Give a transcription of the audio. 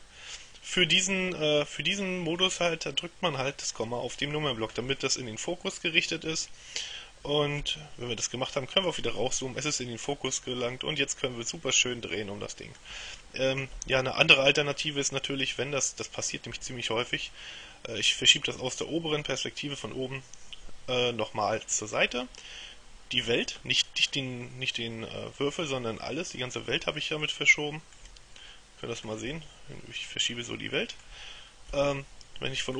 Für diesen Modus halt, da drückt man halt das Komma auf dem Nummernblock, damit das in den Fokus gerichtet ist. Und wenn wir das gemacht haben, können wir auch wieder rauszoomen. Es ist in den Fokus gelangt und jetzt können wir super schön drehen um das Ding. Ja, eine andere Alternative ist natürlich, wenn das passiert nämlich ziemlich häufig, ich verschiebe das aus der oberen Perspektive von oben nochmal zur Seite. Die Welt, nicht den Würfel, sondern alles, die ganze Welt habe ich damit verschoben. Könnt ihr das mal sehen? Ich verschiebe so die Welt. Wenn ich von